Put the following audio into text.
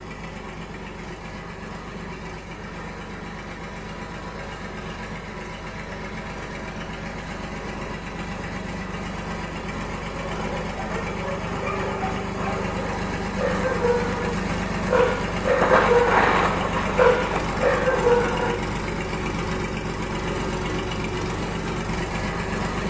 (no speech)